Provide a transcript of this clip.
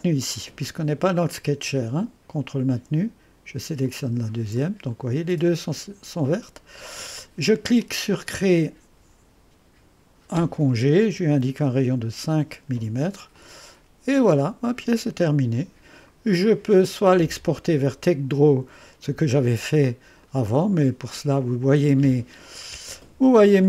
maintenu ici, puisqu'on n'est pas dans le sketcher. Hein. CTRL maintenu, je sélectionne la deuxième. Donc vous voyez, les deux sont vertes. Je clique sur créer un congé, je lui indique un rayon de 5 mm. Et voilà, ma pièce est terminée. Je peux soit l'exporter vers TechDraw, ce que j'avais fait avant, mais pour cela, vous voyez mes